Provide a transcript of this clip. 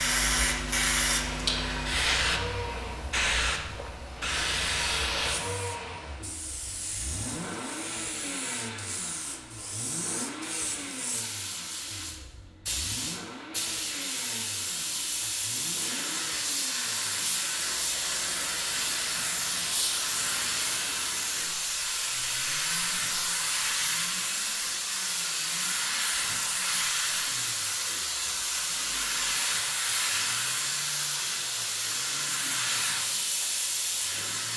(no speech)